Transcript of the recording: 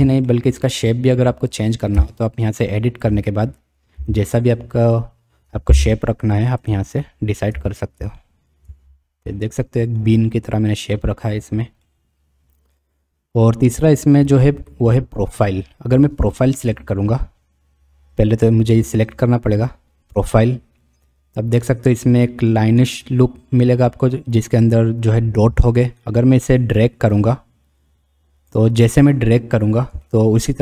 नहीं बल्कि इसका शेप भी अगर आपको चेंज करना हो तो आप यहाँ से एडिट करने के बाद जैसा भी आपको शेप रखना है आप यहाँ से डिसाइड कर सकते हो। तो देख सकते हो एक बीन की तरह मैंने शेप रखा है इसमें। और तीसरा इसमें जो है वो है प्रोफाइल। अगर मैं प्रोफाइल सिलेक्ट करूँगा, पहले तो मुझे ये सिलेक्ट करना पड़ेगा प्रोफाइल। अब देख सकते हो इसमें एक लाइनिश लुक मिलेगा आपको जिसके अंदर जो है डॉट हो गए। अगर मैं इसे ड्रैग करूँगा तो जैसे मैं ड्रैग करूँगा तो उसी